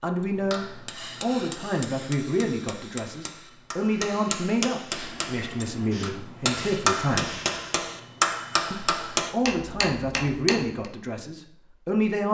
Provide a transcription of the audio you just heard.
And we know all the time that we've really got the dresses, only they aren't made up, wished Miss Amelia in tearful triumph. All the time that we've really got the dresses, only they aren't